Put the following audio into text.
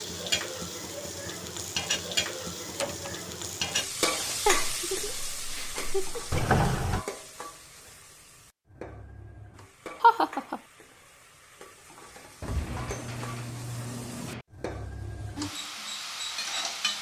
(no speech)